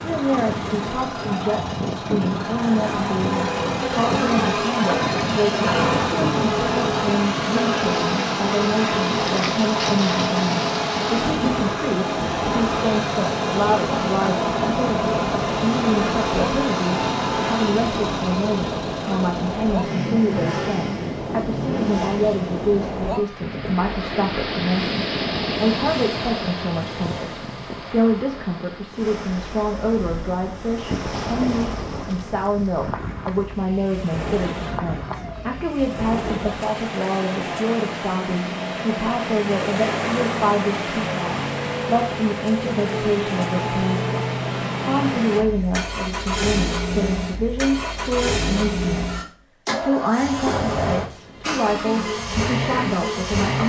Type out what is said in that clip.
Pioneers who helped reject extreme unethical propaganda were successfully considered and maintained by the nations as tenets in the agreement. The statement increased, each then said, louder and louder, emphatically, using such rapidity that having rested for a moment, while my companions continued their ascent, I perceived an already reduced resistance of microscopic dimensions. I was hardly expecting so much comfort. The only discomfort proceeded from the strong odor of dried fish, canned meat, and sour milk, of which my nose made bitter complaint. After we had passed the basaltic wall of the Fjord of Stapi, we passed over a vegetable fibrous peacock, left in the ancient vegetation of this peninsula. Hans was awaiting us as his companions, carrying provisions, tools, and instruments. 2 iron-coupled pikes, 2 rifles, and 2 shot belts were for my